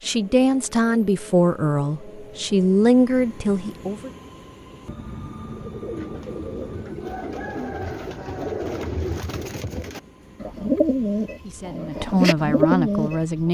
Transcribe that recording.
She danced on before Earl. She lingered till he He said in a tone of ironical resignation.